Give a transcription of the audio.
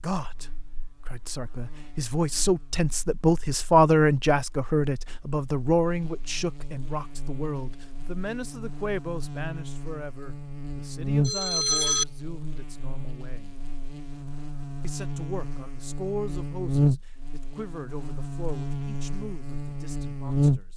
God!" cried Sarka, his voice so tense that both his father and Jaska heard it above the roaring which shook and rocked the world. The menace of the Quabos vanished forever. The city of Zyobor resumed its normal way. He set to work on the scores of hoses that quivered over the floor with each move of the distant monsters.